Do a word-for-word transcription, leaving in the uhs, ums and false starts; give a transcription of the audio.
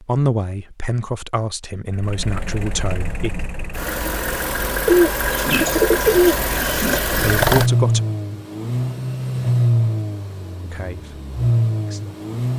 On the way, Pencroft asked him in the most natural tone if the reporter got a cave.